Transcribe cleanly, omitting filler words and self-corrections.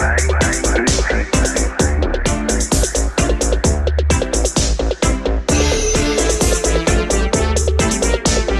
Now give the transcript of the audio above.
(no speech)